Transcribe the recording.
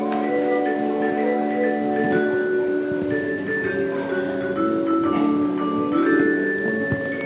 (no speech)